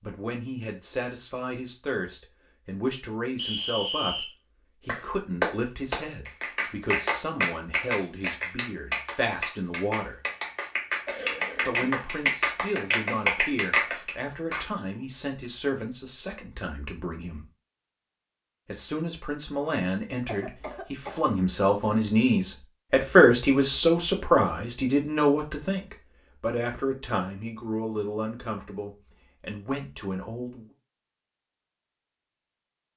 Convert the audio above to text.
But when he had satisfied his thirst and wished to raise himself up, he couldn't lift his head, because someone held his beard fast in the water. But when the Prince still did not appear, after a time he sent his servants a second time to bring him. As soon as Prince Milan entered he flung himself on his knees. At first he was so surprised he didn't know what to think, but after a time he grew a little uncomfortable, and went to an old